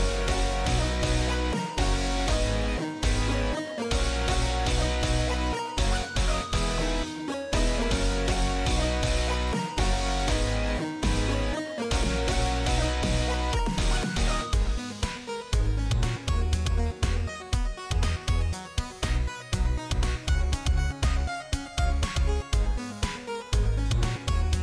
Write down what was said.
(no speech)